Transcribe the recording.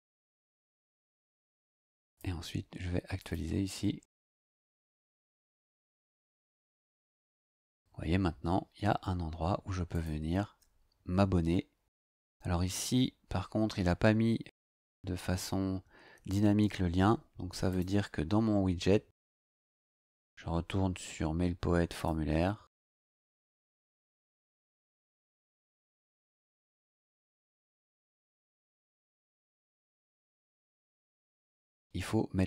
Et ensuite, je vais actualiser ici. Vous voyez maintenant, il y a un endroit où je peux venir m'abonner. Alors ici, par contre, il n'a pas mis de façon dynamique le lien. Donc ça veut dire que dans mon widget, je retourne sur MailPoet formulaire. Il faut mettre